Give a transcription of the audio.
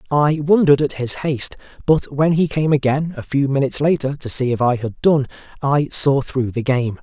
I wondered at his haste, but when he came again a few minutes later to see if I had done, I saw through the game.